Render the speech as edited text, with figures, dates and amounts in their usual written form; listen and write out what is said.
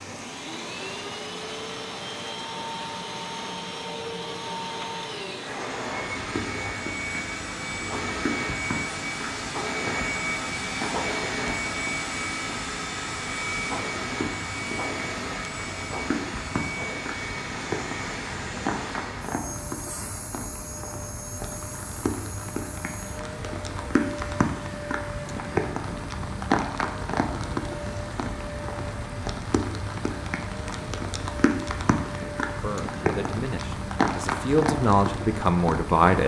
Fields of knowledge have become more divided.